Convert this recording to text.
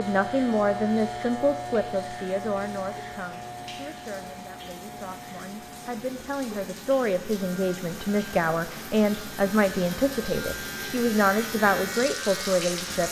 Nothing more than this simple slip of Theodore North's tongue to assure him that Lady Throckmorton had been telling her the story of his engagement to Miss Gower, and, as might be anticipated, she was not as devoutly grateful to her ladyship